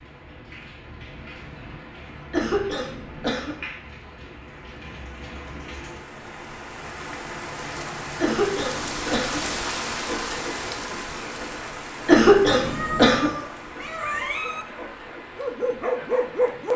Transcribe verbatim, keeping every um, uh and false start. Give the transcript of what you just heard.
(no speech)